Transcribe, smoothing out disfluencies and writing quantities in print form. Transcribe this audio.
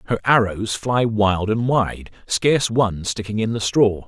Her arrows fly wild and wide, scarce one sticking in the straw.